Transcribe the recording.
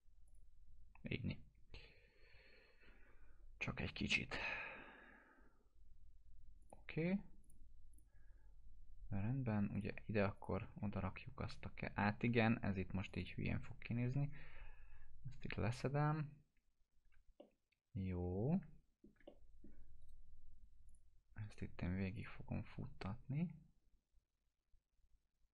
Égni. Csak egy kicsit. Oké. Rendben, ugye ide akkor oda rakjuk azt a át, igen, ez itt most így hülyén fog kinézni. Ezt itt leszedem. Jó. Ezt itt én végig fogom futtatni.